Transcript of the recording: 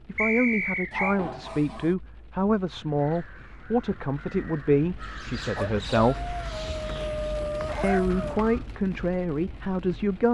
If I only had a child to speak to, however small, what a comfort it would be, she said to herself. Very quite contrary, how does your